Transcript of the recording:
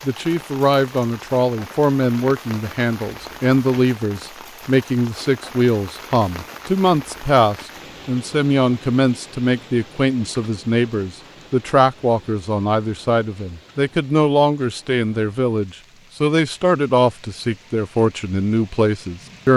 The chief arrived on a trolley, 4 men working the handles and the levers, making the 6 wheels hum. 2 months passed, and Semyon commenced to make the acquaintance of his neighbors, the track walkers on either side of him. They could no longer stay in their village, so they started off to seek their fortune in new places.